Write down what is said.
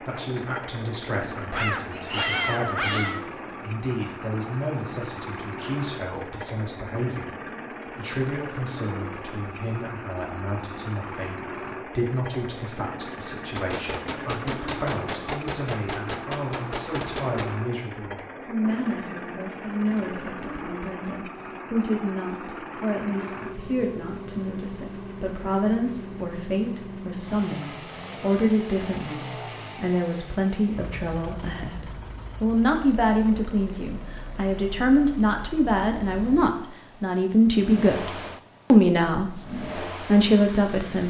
that she was apt in distress and penitent he could hardly believe. Indeed, there was no necessity to accuse her of dishonest behaviour. The trivial concern between him and her amounted to nothing, did not alter the facts of the situation. I've walked about all day, and I'm so tired and miserable. Her manner, however, had no effect upon Brenda, who did not, or at least appeared not, to notice it. But Providence, or Fate, or someone, ordered it differently, and there was plenty of trouble ahead. I will not be bad even to please you. I have determined not to be bad, and I will not even to be good. Tell me now. And she looked up at him